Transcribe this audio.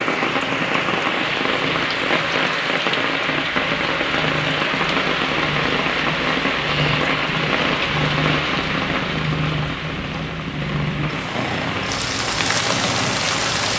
(no speech)